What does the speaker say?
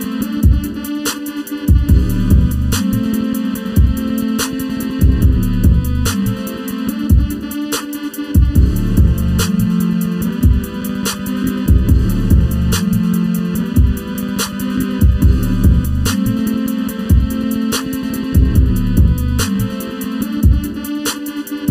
(no speech)